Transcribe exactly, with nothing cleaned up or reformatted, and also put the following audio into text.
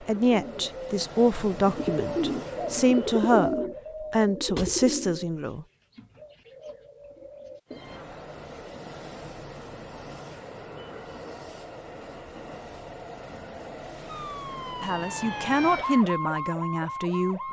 And yet this awful document seemed to her and to her sisters-in-law Alice, you cannot hinder my going after you.